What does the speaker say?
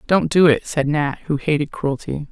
"Don't do it," said Nat, who hated cruelty.